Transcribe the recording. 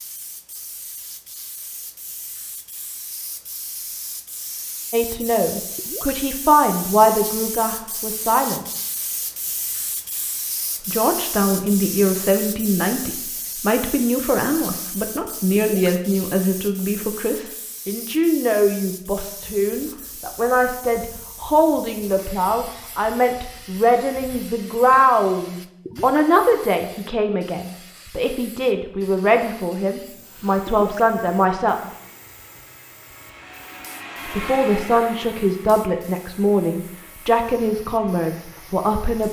To know, could he find why the Gruagach was silent? Georgetown in the year 1790 might be new for Amos, but not nearly as new as it would be for Chris. Didn't you know, you bosthoon, that when I said holding the plough, I meant reddening the ground? On another day he came again, but if he did, we were ready for him, my 12 sons and myself. Before the sun shook his doublet next morning, Jack and his comrades were up and